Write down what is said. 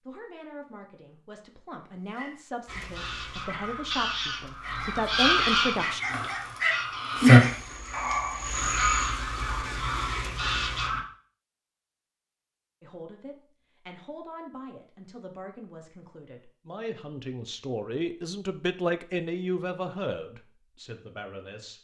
So her manner of marketing was to plump a noun substantive at the head of the shopkeeper without any introduction. Hold of it and hold on by it until the bargain was concluded. My hunting story isn't a bit like any you've ever heard, said the Baroness.